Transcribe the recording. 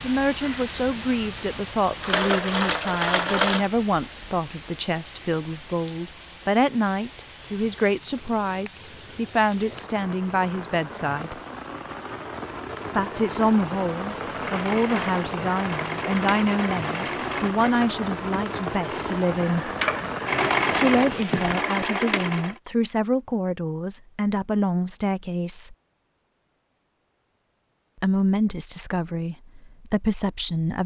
The merchant was so grieved at the thoughts of losing his child that he never once thought of the chest filled with gold. But at night, to his great surprise, he found it standing by his bedside. But it's on the whole, of all the houses I know, and I know many, the one I should have liked best to live in. She led Isabel out of the room, through several corridors, and up a long staircase. A momentous discovery, the perception of